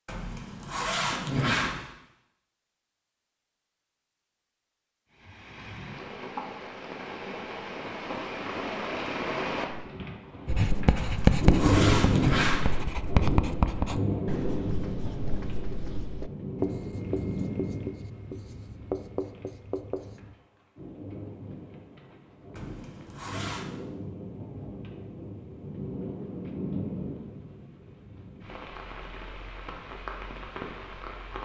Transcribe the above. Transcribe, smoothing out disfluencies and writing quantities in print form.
(no speech)